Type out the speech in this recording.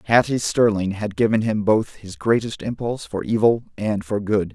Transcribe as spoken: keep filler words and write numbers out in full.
Hattie Sterling had given him both his greatest impulse for evil and for good.